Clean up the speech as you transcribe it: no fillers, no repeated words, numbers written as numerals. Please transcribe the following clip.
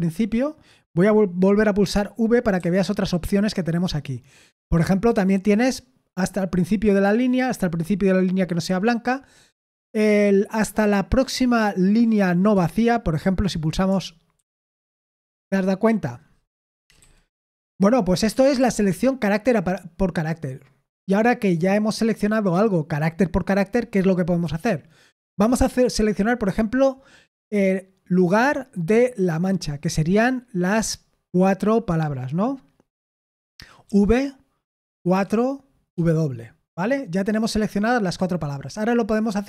principio, voy a volver a pulsar V para que veas otras opciones que tenemos aquí. Por ejemplo, también tienes hasta el principio de la línea, hasta el principio de la línea que no sea blanca, hasta la próxima línea no vacía. Por ejemplo, si pulsamos, ¿te has dado cuenta? Bueno, pues esto es la selección carácter por carácter. Y ahora que ya hemos seleccionado algo carácter por carácter, ¿qué es lo que podemos hacer? Vamos a seleccionar, por ejemplo, lugar de la mancha, que serían las 4 palabras, ¿no? V, 4, W, ¿vale? Ya tenemos seleccionadas las 4 palabras. Ahora lo podemos hacer